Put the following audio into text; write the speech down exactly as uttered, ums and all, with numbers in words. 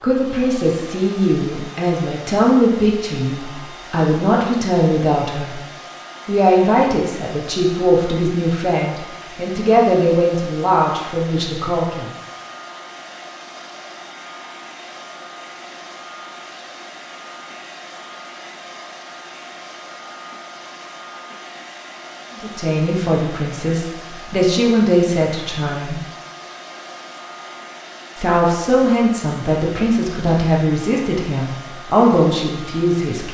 Could the princess see you as my tongue would picture, I would not return without her. We are invited, said the chief wolf to his new friend, and together they went to the lodge from which the call came. Entertaining for the princess, that she one day said to Charming, "Thou art so handsome that the princess could not have resisted him, although she refused his kiss."